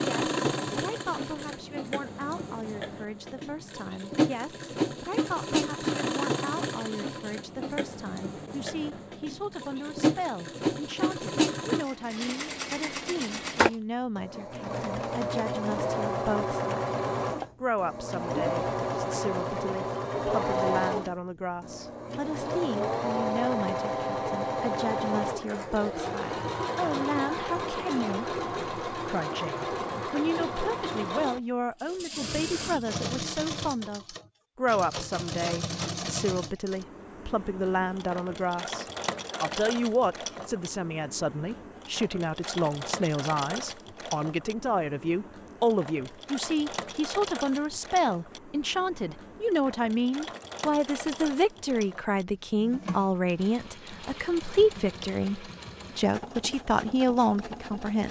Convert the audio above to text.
Yes, but I thought perhaps you had worn out all your courage the first time. Yes, but I thought perhaps you had worn out all your courage the first time. You see, he's sort of under a spell, enchanted. You know what I mean. That is he, for you know, my dear Catherine, a judge must hear both sides. "Grow up some day," said Cyril bitterly, plumping the lamb down on the grass. Let us see, for you know, my dear Catherine, a judge must hear both sides. "Oh, lamb, how can you?" cried Jane, "when you know perfectly well you're our own little baby brother that we're so fond of." "Grow up some day," said Cyril bitterly, plumping the lamb down on the grass. "I'll tell you what," said the Psammead suddenly, shooting out its long snail's eyes. "I'm getting tired of you, all of you." "You see, he's sort of under a spell, enchanted. You know what I mean." "Why, this is a victory!" cried the king, all radiant. "A complete victory!" A joke which he thought he alone could comprehend.